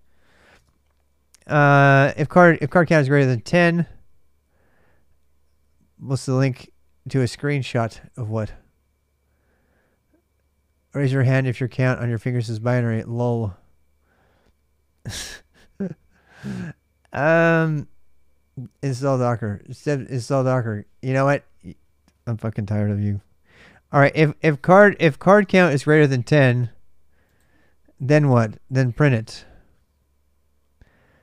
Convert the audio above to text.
If card count is greater than 10, what's the link to a screenshot of what? Raise your hand if your count on your fingers is binary. Lol. Install Docker. Install Docker. You know what? I'm fucking tired of you. All right. If card count is greater than 10, then what? Then print it.